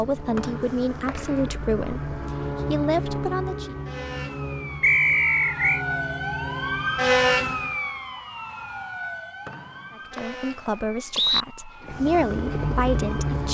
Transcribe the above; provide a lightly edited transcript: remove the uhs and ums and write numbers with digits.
with plenty would mean absolute ruin. He lived, but on the cheap. And club aristocrat, merely by dint of